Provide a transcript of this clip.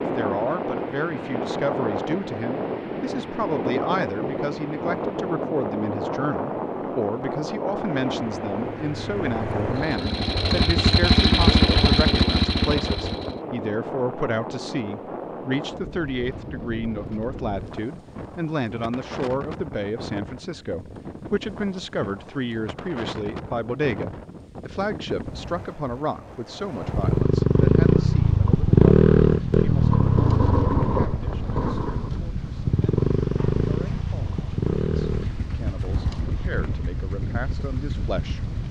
there are, but very few discoveries due to him, this is probably either because he neglected to record them in his journal, or because he often mentions them in so inaccurate a manner that it is scarcely possible to recognize the places. He therefore put out to sea, reached the 38th degree of north latitude, and landed on the shore of the Bay of San Francisco, which had been discovered 3 years previously by Bodega. The flagship struck upon a rock with so much violence that had the sea been a little larger, he must have been cannibals prepared to make a repast on his flesh.